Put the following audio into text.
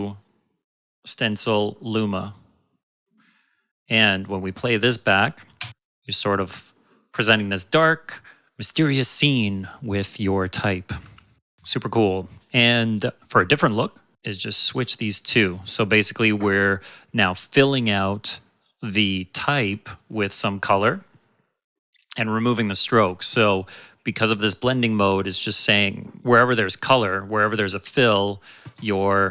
stencil Luma. And when we play this back, you're sort of presenting this dark, mysterious scene with your type. Super cool. And for a different look is just switch these two. So basically we're now filling out the type with some color and removing the stroke. So because of this blending mode, it's just saying wherever there's color, wherever there's a fill, your